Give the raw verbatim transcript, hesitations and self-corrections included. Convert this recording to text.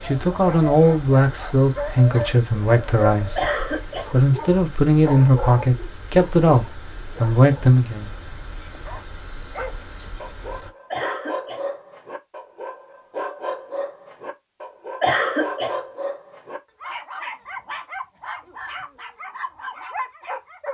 She took out an old black silk handkerchief and wiped her eyes, but instead of putting it in her pocket, kept it out and wiped them again.